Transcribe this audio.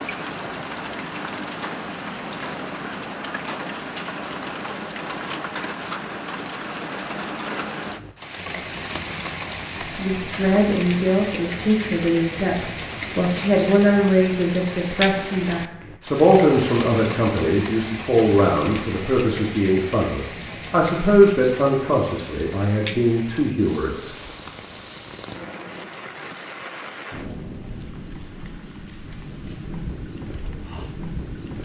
With dread and guilt and hatred and regret, while she had one arm raised as if to thrust him back. Subalterns from other companies used to call round for the purpose of being funny. I suppose that unconsciously I had been too humorous.